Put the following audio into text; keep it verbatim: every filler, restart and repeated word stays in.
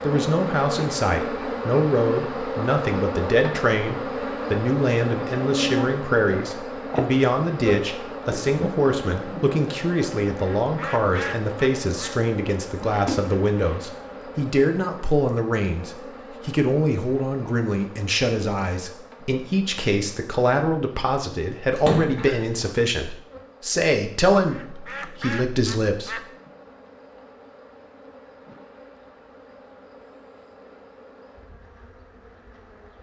There was no house in sight, no road, nothing but the dead train, the new land of endless shimmering prairies, and beyond the ditch, a single horseman looking curiously at the long cars and the faces strained against the glass of the windows. He dared not pull on the reins. He could only hold on grimly and shut his eyes. In each case, the collateral deposited had already been insufficient. "Say, tell him..." He licked his lips.